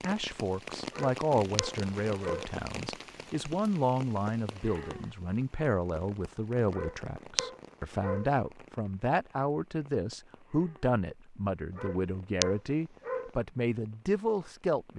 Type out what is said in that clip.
Ash Forks, like all western railroad towns, is one long line of buildings running parallel with the railway tracks. "I found out from that hour to this who done it," muttered the Widow Garrity, "but may the divil skelp me